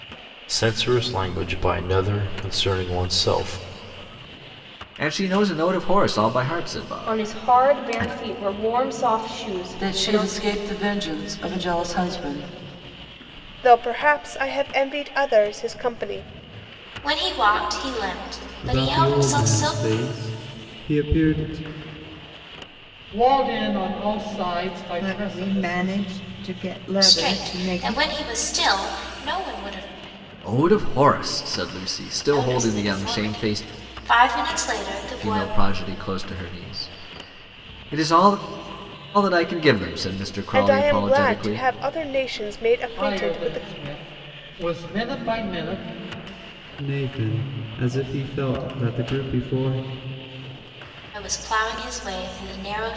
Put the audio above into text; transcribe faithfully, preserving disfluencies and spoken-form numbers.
Censorious language by another concerning oneself. And she knows a note of Horace all by heart, said Bob. On his hard, bare feet were warm, soft shoes. That she had escaped the vengeance of a jealous husband. Though perhaps I have envied others his company. When he walked, he limped, but he held himself so... He appeared... walled in on all sides by precipices. We managed to get leather straight, to make... and when he was still, no one would have... Ode of Horace, said Lucy, still holding the young, shamefaced... Five minutes later, the female boy... prodigy close to her knees. It is all... all that I can give them, said Mister Crawley apologetically. And I am glad to have other nations made acquainted with the... was minute by minute... Nathan, as if he felt that the group before him... I was plowing his way through the narrow